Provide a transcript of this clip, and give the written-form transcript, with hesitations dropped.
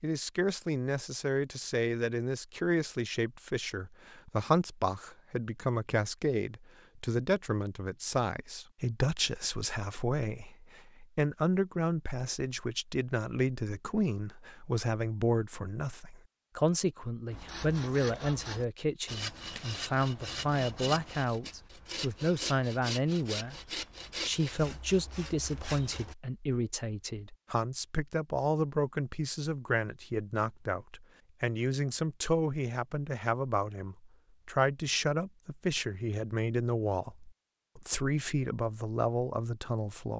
It is scarcely necessary to say that in this curiously shaped fissure, the Hansbach had become a cascade, to the detriment of its size. A duchess was halfway. An underground passage which did not lead to the queen was having bored for nothing. Consequently, when Marilla entered her kitchen and found the fire black out, with no sign of Anne anywhere, she felt justly disappointed and irritated. Hans picked up all the broken pieces of granite he had knocked out, and using some tow he happened to have about him, tried to shut up the fissure he had made in the wall, 3 feet above the level of the tunnel floor.